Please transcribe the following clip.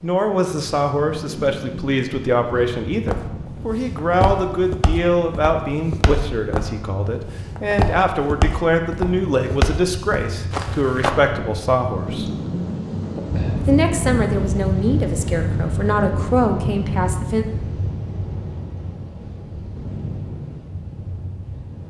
Nor was the Sawhorse especially pleased with the operation either, for he growled a good deal about being butchered, as he called it, and afterward declared that the new leg was a disgrace to a respectable sawhorse. The next summer there was no need of a scarecrow, for not a crow came past the fence.